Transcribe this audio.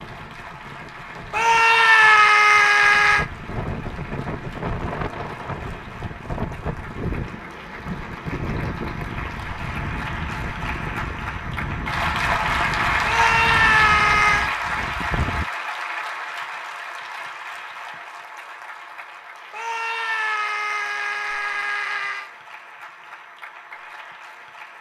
(no speech)